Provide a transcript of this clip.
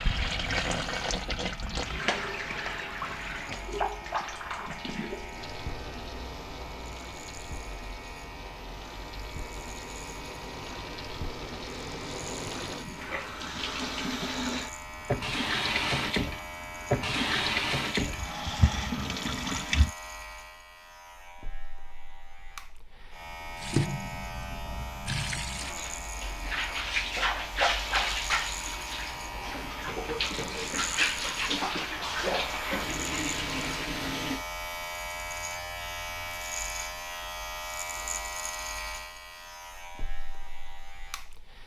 (no speech)